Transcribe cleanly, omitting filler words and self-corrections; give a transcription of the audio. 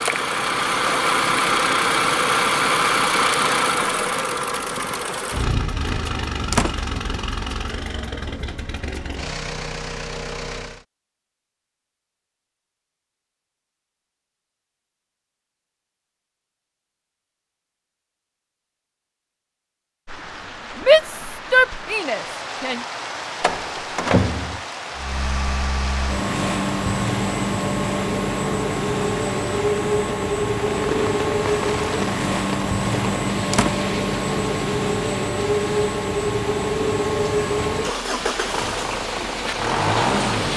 Mr. Penis,